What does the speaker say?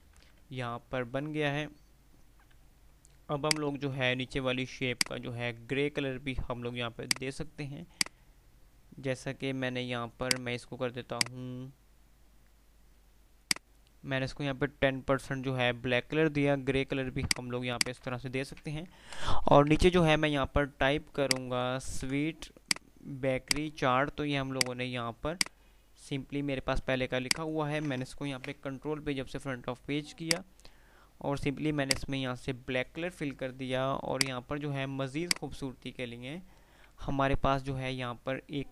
यहाँ पर बन गया है। अब हम लोग जो है नीचे वाली शेप का जो है ग्रे कलर भी हम लोग यहाँ पर दे सकते हैं। जैसा कि मैंने यहाँ पर मैं इसको कर देता हूँ, मैंने इसको यहाँ पे 10% जो है ब्लैक कलर दिया। ग्रे कलर भी हम लोग यहाँ पे इस तरह से दे सकते हैं। और नीचे जो है मैं यहाँ पर टाइप करूँगा स्वीट बेकरी चार्ट। तो ये हम लोगों ने यहाँ पर सिंपली मेरे पास पहले का लिखा हुआ है, मैंने इसको यहाँ पे कंट्रोल पे जब से फ्रंट ऑफ पेज किया और सिंपली मैंने इसमें यहाँ से ब्लैक कलर फिल कर दिया। और यहाँ पर जो है मज़ीद खूबसूरती के लिए हमारे पास जो है यहाँ पर एक